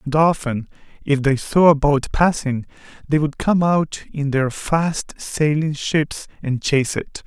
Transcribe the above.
And often, if they saw a boat passing, they would come out in their fast-sailing ships and chase it.